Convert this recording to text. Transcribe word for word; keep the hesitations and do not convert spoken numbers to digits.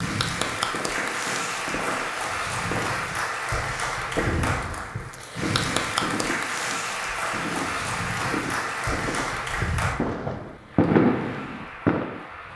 (no speech)